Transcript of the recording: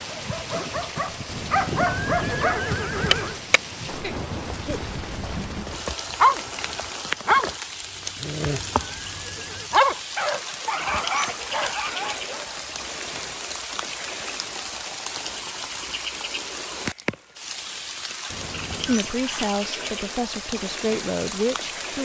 From the priest's house, the professor took a straight road, which, through